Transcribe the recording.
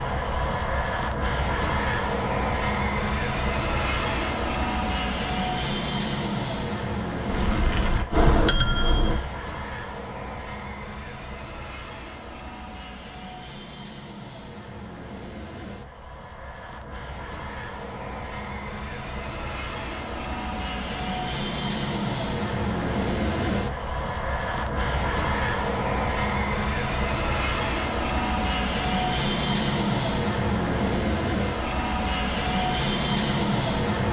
(no speech)